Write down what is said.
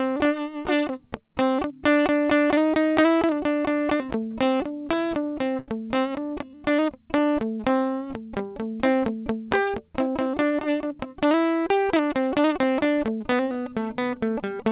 (no speech)